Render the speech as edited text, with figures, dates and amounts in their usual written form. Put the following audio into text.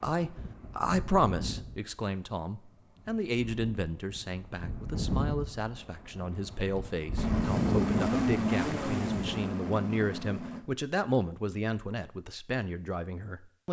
I promise!" exclaimed Tom, and the aged inventor sank back with a smile of satisfaction on his pale face. Tom opened up a big gap between his machine and the one nearest him, which at that moment was the Antoinette with the Spaniard driving her.